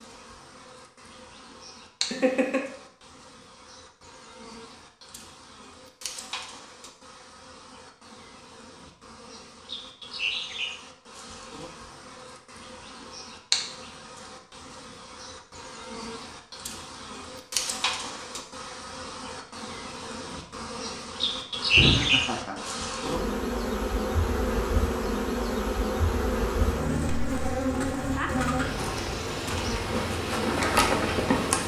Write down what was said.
(no speech)